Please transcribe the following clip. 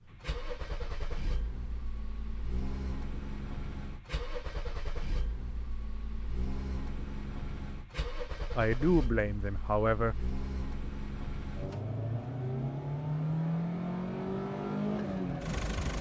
I do blame them, however.